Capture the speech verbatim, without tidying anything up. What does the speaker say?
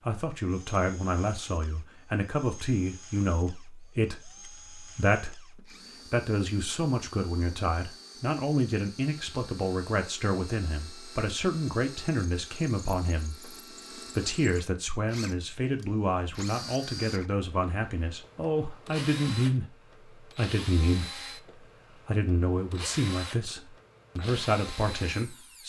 I thought you looked tired when I last saw you, and a cup of tea, you know, it, that, that does you so much good when you're tired. Not only did an inexplicable regret stir within him, but a certain great tenderness came upon him. The tears that swam in his faded blue eyes were not altogether those of unhappiness. Oh, I didn't mean... I didn't mean... I didn't know it would seem like this. On her side of the partition,